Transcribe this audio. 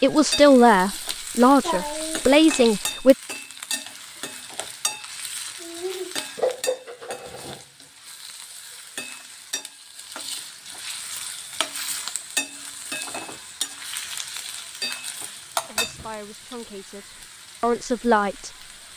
It was still there, larger, blazing with... The spire was truncated. Torrents of light,